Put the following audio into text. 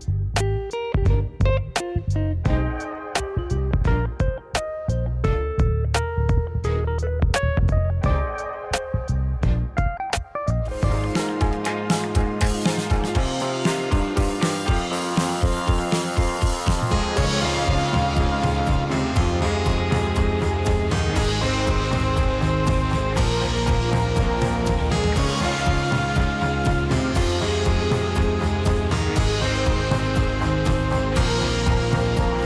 (no speech)